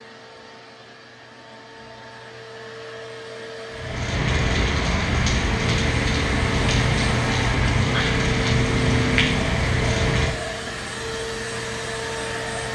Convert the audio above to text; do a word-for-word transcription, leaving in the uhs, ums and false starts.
(no speech)